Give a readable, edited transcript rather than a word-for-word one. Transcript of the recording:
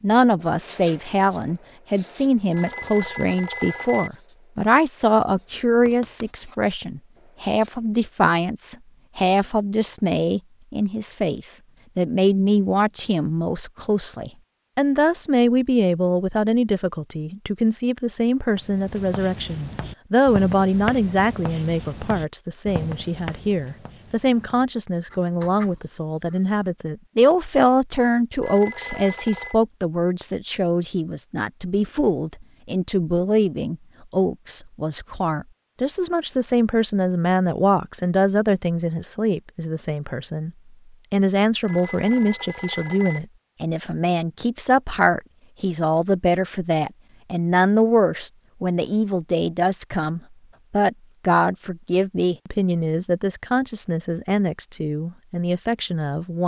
None of us, save Hallen, had seen him at close range before, but I saw a curious expression, half of defiance, half of dismay, in his face, that made me watch him most closely. And thus may we be able, without any difficulty, to conceive the same person at the resurrection, though in a body not exactly in make or parts the same which he had here, the same consciousness going along with the soul that inhabits it. The old fellow turned to Oakes as he spoke the words that showed he was not to be fooled into believing Oakes was Clark. Just as much the same person as a man that walks and does other things in his sleep is the same person, and is answerable for any mischief he shall do in it. And if a man keeps up heart, he's all the better for that, and none the worse when the evil day does come. But God forgive me. Opinion is that this consciousness is annexed to, and the affection of, one